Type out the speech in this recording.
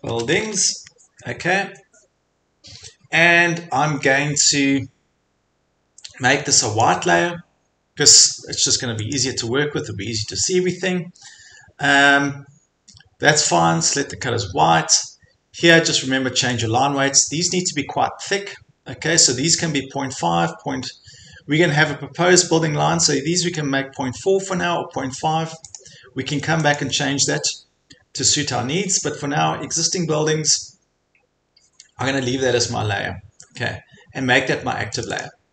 buildings. Okay. And I'm going to make this a white layer because it's just going to be easier to work with. It'll be easy to see everything. That's fine. Select the colors white. Here, just remember, change your line weights. These need to be quite thick. Okay, so these can be 0.5. We're going to have a proposed building line. So these we can make 0.4 for now or 0.5. We can come back and change that to suit our needs. But for now, existing buildings, I'm going to leave that as my layer. Okay, and make that my active layer.